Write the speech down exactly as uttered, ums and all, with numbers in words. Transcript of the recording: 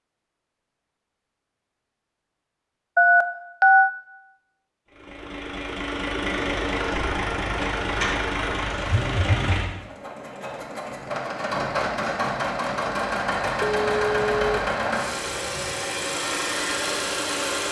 (no speech)